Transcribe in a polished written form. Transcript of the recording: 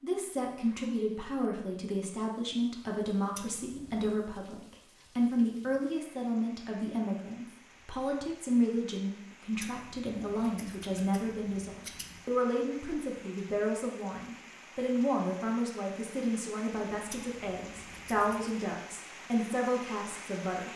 This set contributed powerfully to the establishment of a democracy and a republic, and from the earliest settlement of the emigrants, politics and religion contracted an alliance which has never been dissolved. They were laden principally with barrels of wine, but in one the farmer's wife is sitting surrounded by baskets of eggs, fowls and ducks, and several casks of butter.